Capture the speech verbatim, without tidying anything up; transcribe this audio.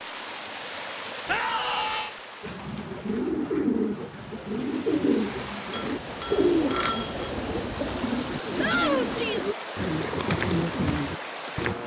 Oh, jeez!